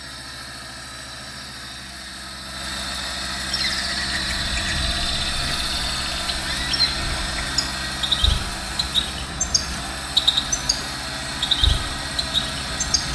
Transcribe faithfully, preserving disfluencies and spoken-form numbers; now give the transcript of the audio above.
(no speech)